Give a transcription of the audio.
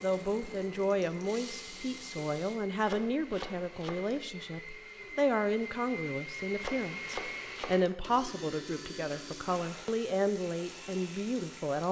Though both enjoy a moist peat soil and have a near botanical relationship, they are incongruous in appearance and impossible to group together for color, and late and beautiful at all.